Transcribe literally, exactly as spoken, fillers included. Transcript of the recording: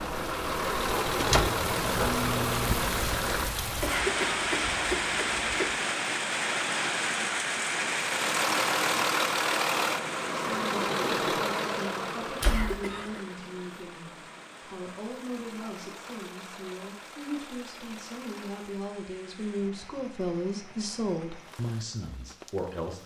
Schoolfellows is sold. My sons, or else